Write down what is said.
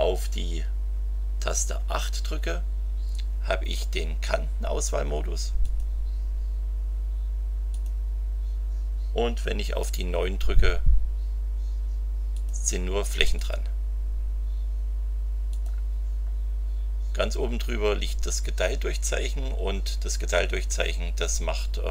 auf die Taste 8 drücke, habe ich den Kantenauswahlmodus. Und wenn ich auf die 9 drücke, sind nur Flächen dran. Ganz oben drüber liegt das Geteiltdurchzeichen und das Geteiltdurchzeichen, das macht